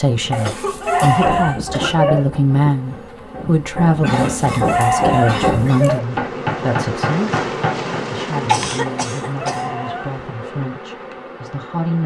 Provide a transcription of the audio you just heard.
station, and he passed a shabby-looking man who had traveled in a second-class carriage from London. That's it, the shabby man had not always broken French, as the haughty